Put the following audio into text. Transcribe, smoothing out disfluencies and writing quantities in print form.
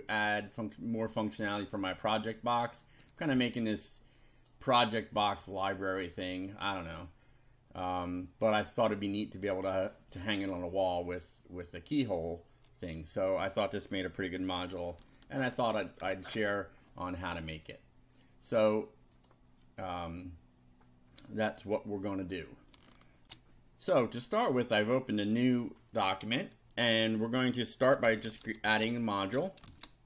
add more functionality for my project box. I'm kind of making this project box library thing. I don't know. But I thought it'd be neat to be able to hang it on a wall with a keyhole thing. So I thought this made a pretty good module, and I thought I'd share on how to make it. So that's what we're going to do. So to start with, I've opened a new document, and we're going to start by just adding a module.